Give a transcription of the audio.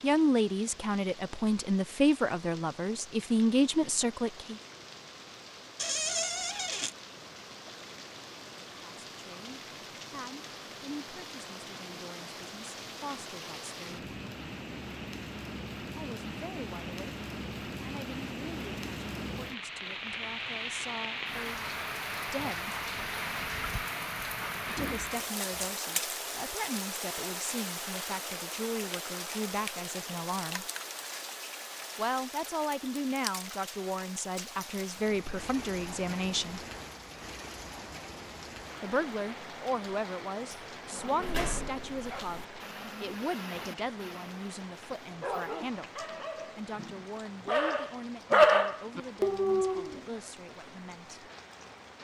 Young ladies counted it a point in the favor of their lovers if the engagement circlet came. When he purchased Mr. Van Doren's business, fostered that spirit. I was very wide awake, and I didn't really attach importance to it until after I saw her dead. I took a step nearer Darcy, a threatening step it would seem from the fact that the jewelry worker drew back as if in alarm. "Well, that's all I can do now," Dr. Warren said after his very perfunctory examination. The burglar, or whoever it was, swung this statue as a club. It would make a deadly one using the foot end for a handle, and Dr. Warren waved the ornament in the air over the dead woman's head to illustrate what he meant.